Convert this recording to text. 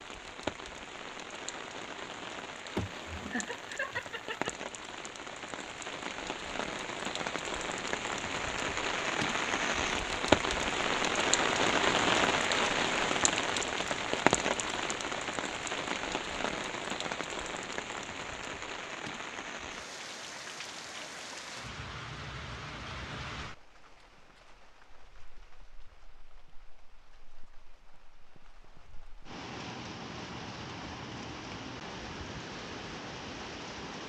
(no speech)